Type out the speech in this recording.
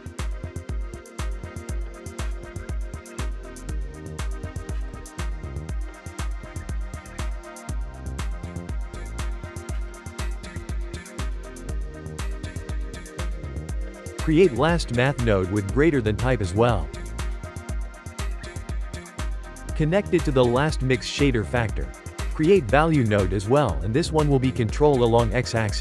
Create last math node with greater than type as well. Connect it to the last mix shader factor. Create value node as well, and this one will be control along x-axis.